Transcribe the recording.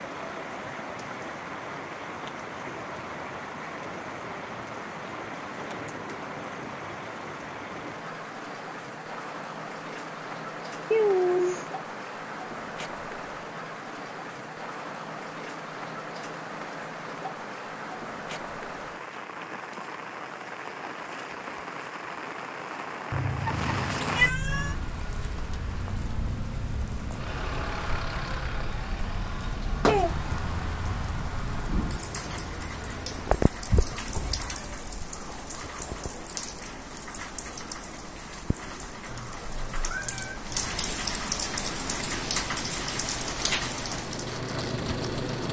Yun.